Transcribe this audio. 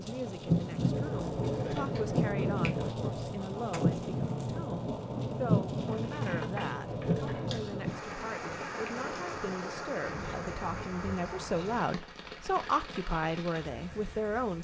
music in the next room. The talk was carried on, of course, in a low and becoming tone, though, for the matter of that, the company in the next apartment would not have been disturbed had the talking been ever so loud. So occupied were they with their own